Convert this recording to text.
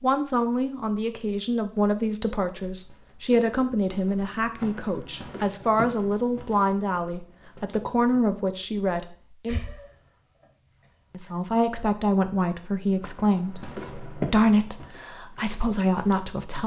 Once only, on the occasion of one of these departures, she had accompanied him in a hackney coach as far as a little blind alley, at the corner of which she read, "Myself, I expect I went white, for he exclaimed, 'Darn it, I suppose I ought not to have told